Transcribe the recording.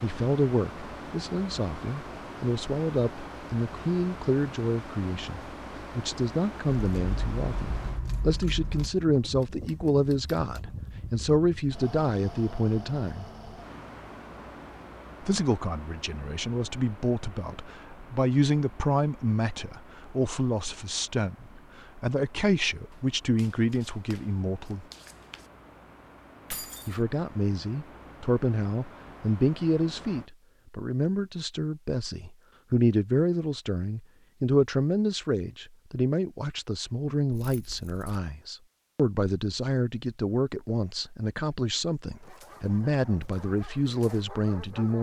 He fell to work, whistling softly, and was swallowed up in the clean, clear joy of creation, which does not come to man too often, lest he should consider himself the equal of his God, and so refuse to die at the appointed time. Physical kind of regeneration was to be brought about by using the prime matter, or philosopher's stone, and the acacia, which two ingredients will give immortal. He forgot Maisie, Torpenhow, and Binky at his feet, but remembered to stir Bessie, who needed very little stirring, into a tremendous rage, that he might watch the smoldering lights in her eyes. Bored by the desire to get to work at once and accomplish something, and maddened by the refusal of his brain to do more